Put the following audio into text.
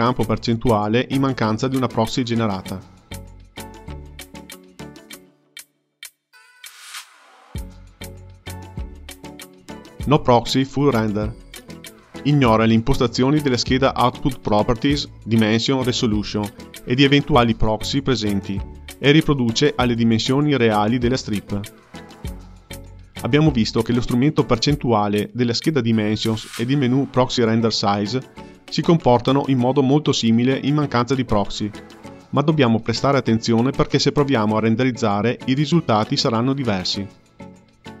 campo percentuale in mancanza di una proxy generata. No proxy full render. Ignora le impostazioni della scheda Output Properties, Dimension, Resolution e di eventuali proxy presenti e riproduce alle dimensioni reali della strip. Abbiamo visto che lo strumento percentuale della scheda Dimensions ed il menu Proxy Render Size si comportano in modo molto simile in mancanza di proxy, ma dobbiamo prestare attenzione perché se proviamo a renderizzare i risultati saranno diversi.